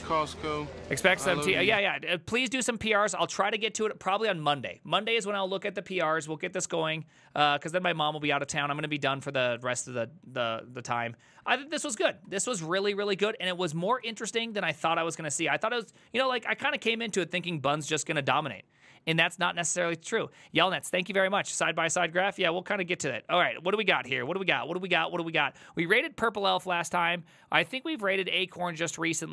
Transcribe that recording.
Costco. Expect 17. Yeah. Please do some PRs. I'll try to get to it probably on Monday. Monday is when I'll look at the PRs. We'll get this going because then my mom will be out of town. I'm going to be done for the rest of the time. I think this was good. This was really, really good, and it was more interesting than I thought I was going to see. I thought it was, like I kind of came into it thinking Bun's just going to dominate, and that's not necessarily true. Yelnets, thank you very much. Side-by-side graph. Yeah, we'll kind of get to that. All right, what do we got here? What do we got? We rated Purple Elf last time. I think we've rated Acorn just recently.